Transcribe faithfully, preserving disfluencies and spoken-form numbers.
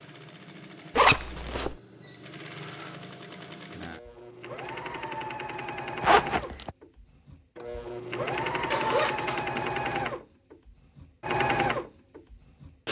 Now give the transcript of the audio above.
Nah.